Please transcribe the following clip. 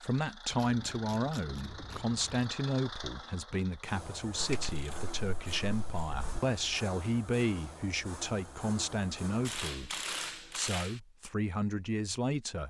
From that time to our own, Constantinople has been the capital city of the Turkish Empire. Blessed shall he be who shall take Constantinople. So, 300 years later,